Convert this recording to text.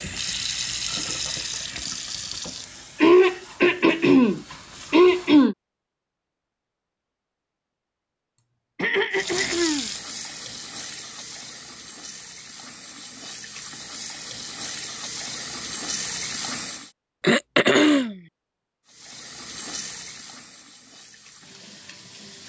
(no speech)